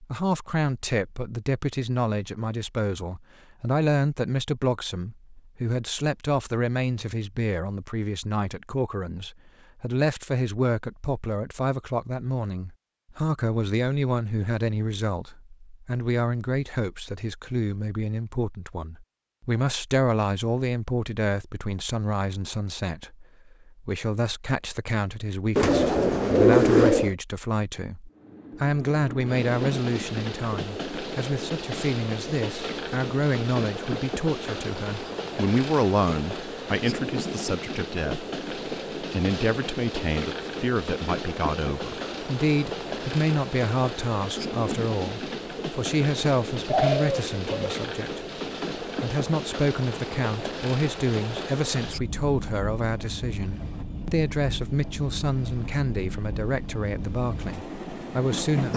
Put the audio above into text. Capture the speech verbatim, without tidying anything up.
A half-crown tip put the deputy's knowledge at my disposal, and I learned that Mister Bloxham, who had slept off the remains of his beer on the previous night at Corcoran's, had left for his work at Poplar at five o'clock that morning. Harker was the only one who had any result, and we are in great hopes that his clue may be an important one. We must sterilise all the imported earth between sunrise and sunset. We shall thus catch the Count at his weakest, and without a refuge to fly to. I am glad we made our resolution in time, as with such a feeling as this, our growing knowledge would be torture to her. When we were alone, I introduced the subject of death, and endeavoured to maintain that the fear of it might be got over. Indeed, it may not be a hard task, after all, for she herself has become reticent on the subject, and has not spoken of the Count or his doings ever since we told her of our decision. The address of Mitchell, Sons and Candy from a directory at the Berkeley, I was soon at